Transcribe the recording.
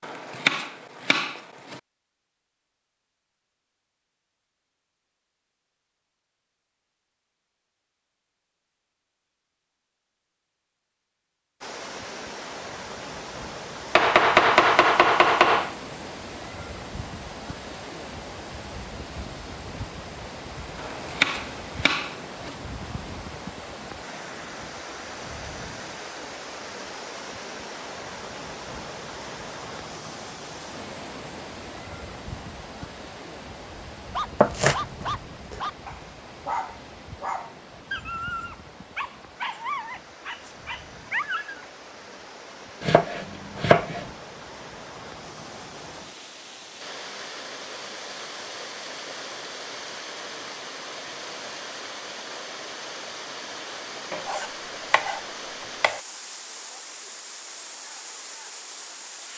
(no speech)